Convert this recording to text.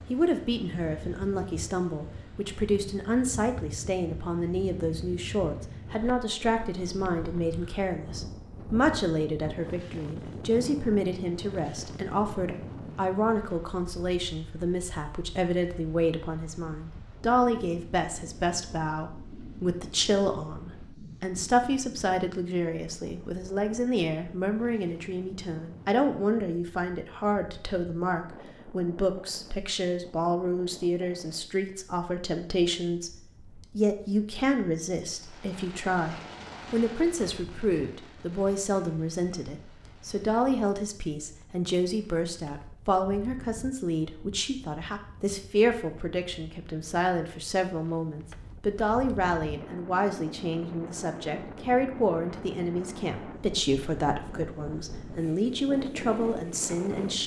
He would have beaten her if an unlucky stumble, which produced an unsightly stain upon the knee of those new shorts, had not distracted his mind and made him careless. Much elated at her victory, Josie permitted him to rest and offered ironical consolation for the mishap which evidently weighed upon his mind. Dolly gave Bess his best bow, with the chill on, and Stuffy subsided luxuriously, with his legs in the air, murmuring in a dreamy tone, "I don't wonder you find it hard to toe the mark, when books, pictures, ballrooms, theaters, and streets offer temptations. Yet you can resist, if you try." When the princess reproved, the boy seldom resented it, so Dolly held his peace, and Josie burst out, following her cousin's lead, which she thought a hack. This fearful prediction kept him silent for several moments, but Dolly rallied, and wisely changing the subject, carried war into the enemy's camp. "Pitch you for that of good ones, and lead you into trouble and sin and shame."